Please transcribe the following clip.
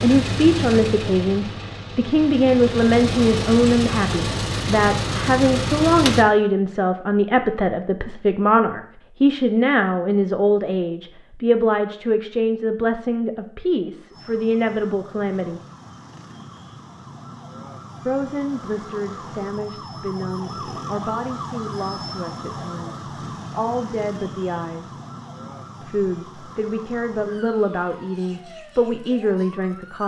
In his speech on this occasion, the king began with lamenting his own unhappiness, that, having so long valued himself on the epithet of the Pacific monarch, he should now, in his old age, be obliged to exchange the blessing of peace for the inevitable calamity. Frozen, blistered, famished, benumbed, our bodies seemed lost to us at times, all dead but the eyes. Food, that we cared but little about eating, but we eagerly drank the coffee.